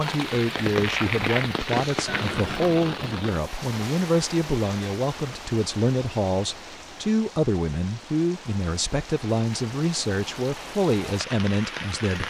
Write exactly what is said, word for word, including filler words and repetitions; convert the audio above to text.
twenty-eight years she had won the plaudits of the whole of Europe when the University of Bologna welcomed to its learned halls two other women who, in their respective lines of research, were fully as eminent as their